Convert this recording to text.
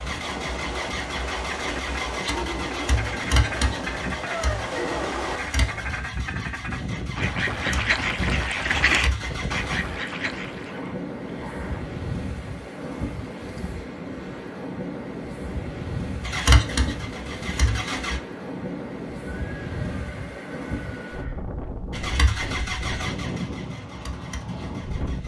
(no speech)